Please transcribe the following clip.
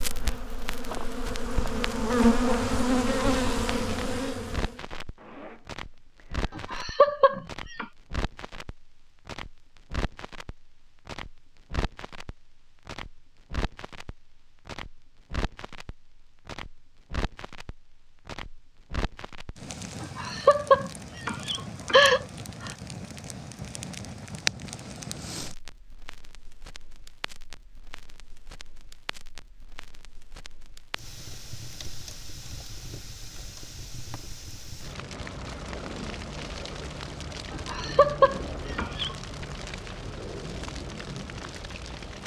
(no speech)